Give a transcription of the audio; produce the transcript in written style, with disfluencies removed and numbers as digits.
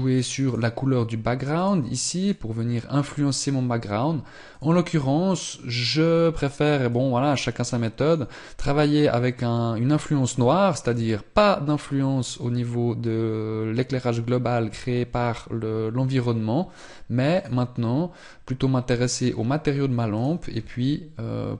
jouer sur la couleur du background ici pour venir influencer mon background. En l'occurrence, je préfère, bon voilà, chacun sa méthode, travailler avec une influence noire, c'est-à-dire pas d'influence au niveau de l'éclairage global créé par l'environnement, mais maintenant plutôt m'intéresser aux matériaux de ma lampe et puis